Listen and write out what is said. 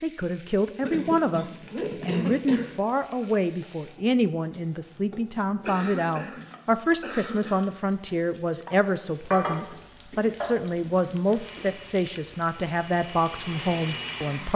They could have killed every one of us and ridden far away before anyone in the sleepy town found it out. Our first Christmas on the frontier was ever so pleasant, but it certainly was most vexatious not to have that box from home.